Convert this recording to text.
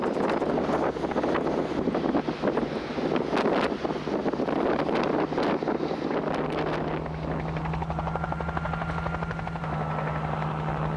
(no speech)